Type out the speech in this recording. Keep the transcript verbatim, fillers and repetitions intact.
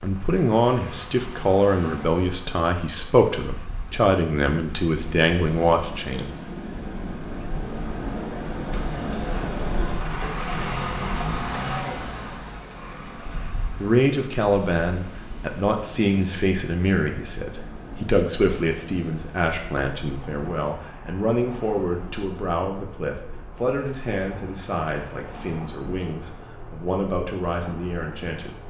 And putting on his stiff collar and rebellious tie, he spoke to them, chiding them into his dangling watch chain. The rage of Caliban at not seeing his face in a mirror, he said. He tugged swiftly at Stephen's ash plant in farewell, and running forward to a brow of the cliff, fluttered his hands at his sides like fins or wings of one about to rise in the air and chanted,